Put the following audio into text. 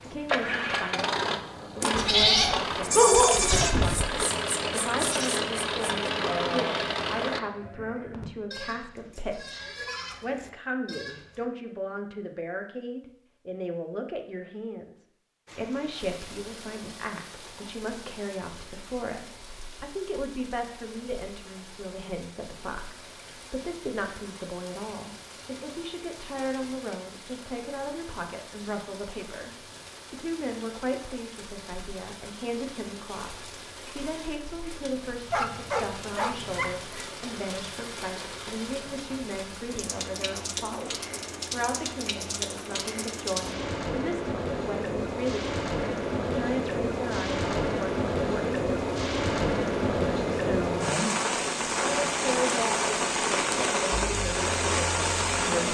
Thrown into a cask of pitch. Whence come you? Don't you belong to the barricade? And they will look at your hands. In my ship you will find an axe, which you must carry off to the forest. I think it would be best for me to enter and steal the hen, said the fox. But this did not please the boy at all. And if you should get tired on the road, just take it out of your pocket and rustle the paper. The two men were quite pleased with this idea and handed him the cloth. He then hastily put the first piece of stuff around his shoulder and vanished from sight, leaving the two men grieving over their own folly. Throughout the kingdom there was nothing but joy, and this time, when it was really time, the giants raised their eyes and worked with the work.